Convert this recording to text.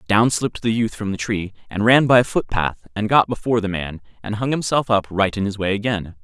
Down slipped the youth from the tree, and ran by a footpath, and got before the man, and hung himself up right in his way again.